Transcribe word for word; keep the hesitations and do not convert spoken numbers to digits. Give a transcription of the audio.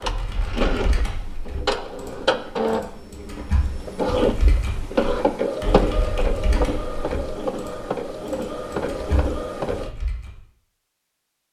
(no speech)